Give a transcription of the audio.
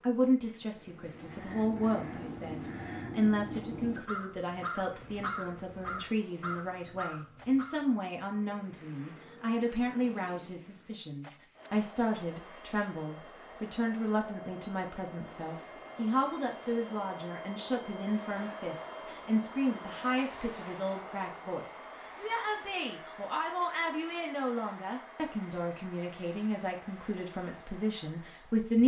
"I wouldn't distress you, Crystal, for the whole world," I said, and left her to conclude that I had felt the influence of her entreaties in the right way. In some way unknown to me, I had apparently roused his suspicions. I started, trembled, returned reluctantly to my present self. He hobbled up to his lodger and shook his infirm fists and screamed at the highest pitch of his old cracked voice. "Let her be, or I won't have you here no longer." The second door communicating, as I concluded from its position, with the